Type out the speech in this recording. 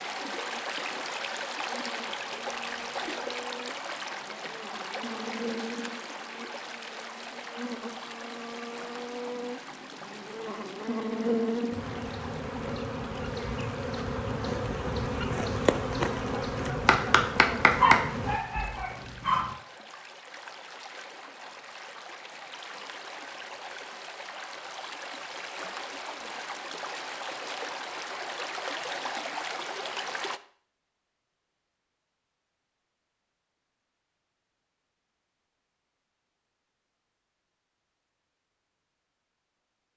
(no speech)